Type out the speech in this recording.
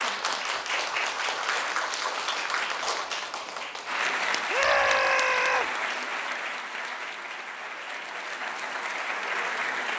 (no speech)